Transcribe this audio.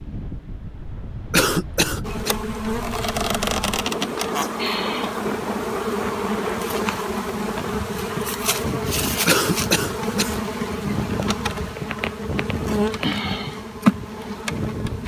(no speech)